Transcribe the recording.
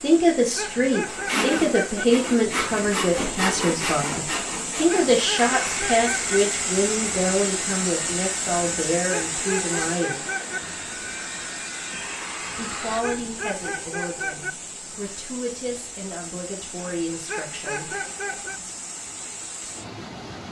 Think of the street. Think of the pavement covered with passersby. Think of the shops past which women go and come with necks all bare and through the mire. Equality has an organ, gratuitous and obligatory instruction.